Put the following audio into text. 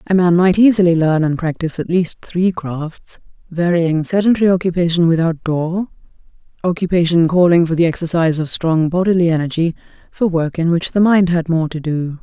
A man might easily learn and practice at least 3 crafts, varying sedentary occupation with outdoor, occupation calling for the exercise of strong bodily energy, for work in which the mind had more to do.